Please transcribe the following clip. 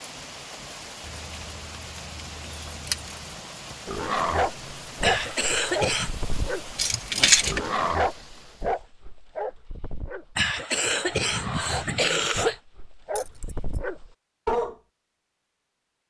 (no speech)